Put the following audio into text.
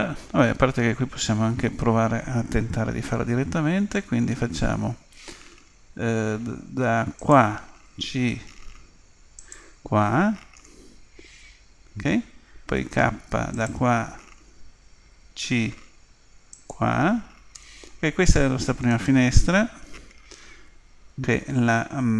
Vabbè, a parte che qui possiamo anche provare a tentare di farlo direttamente, quindi facciamo da qua C qua, ok, poi K da qua C qua, e questa è la nostra prima finestra che la